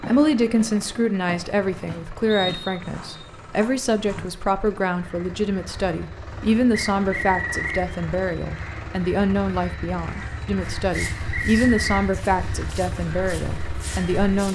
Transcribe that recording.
Emily Dickinson scrutinized everything with clear-eyed frankness. Every subject was proper ground for legitimate study, even the somber facts of death and burial, and the unknown life beyond. Legitimate study, even the somber facts of death and burial, and the unknown